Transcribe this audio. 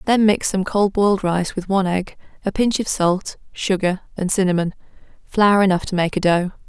Then mix some cold boiled rice with 1 egg, a pinch of salt, sugar and cinnamon. Flour enough to make a dough.